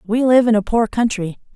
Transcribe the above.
We live in a poor country.